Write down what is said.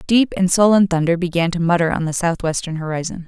Deep and sullen thunder began to mutter on the southwestern horizon.